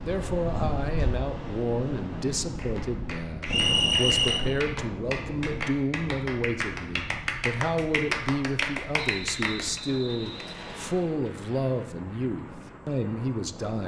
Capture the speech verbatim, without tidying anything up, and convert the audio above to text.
Therefore I, an outworn and disappointed man, was prepared to welcome the doom that awaited me. But how would it be with the others who were still full of love and youth? And he was dying.